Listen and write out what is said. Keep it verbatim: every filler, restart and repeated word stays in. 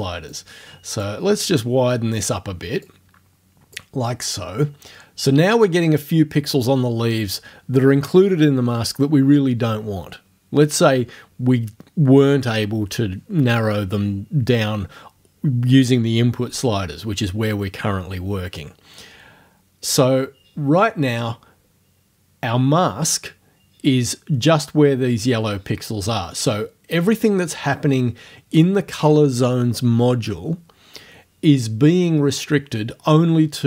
sliders. So let's just widen this up a bit, like so. So now we're getting a few pixels on the leaves that are included in the mask that we really don't want. Let's say we weren't able to narrow them down using the input sliders, which is where we're currently working. So right now, our mask is just where these yellow pixels are. So everything that's happening in the color zones module is being restricted only to